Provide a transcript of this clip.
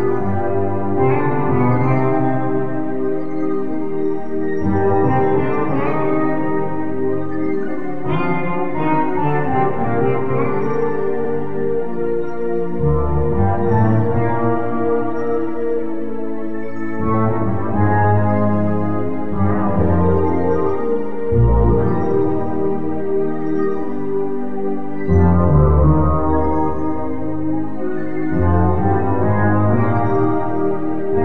(no speech)